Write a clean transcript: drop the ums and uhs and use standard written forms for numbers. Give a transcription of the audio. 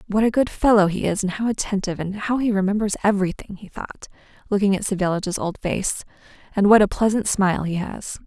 What a good fellow he is, and how attentive, and how he remembers everything, he thought, looking at Savélich's old face. And what a pleasant smile he has.